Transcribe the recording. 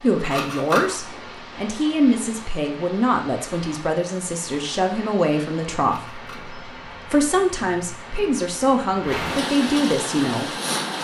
"You have had yours?" And he and Mrs. Pig would not let Squinty's brothers and sisters shove him away from the trough. For sometimes pigs are so hungry that they do this, you know.